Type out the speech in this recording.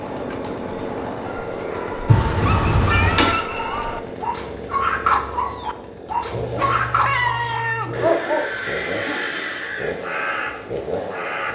(no speech)